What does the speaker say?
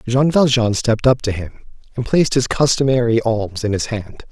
Jean Valjean stepped up to him and placed his customary alms in his hand.